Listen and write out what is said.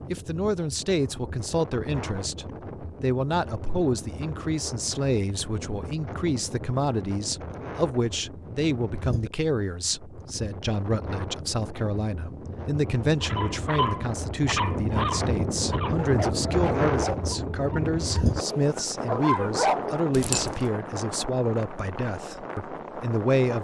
If the northern states will consult their interest, they will not oppose the increase in slaves which will increase the commodities of which they will become the carriers, said John Rutledge of South Carolina. In the convention which framed the Constitution of the United States, hundreds of skilled artisans, carpenters, smiths, and weavers utterly disappeared as if swallowed up by death. In the way of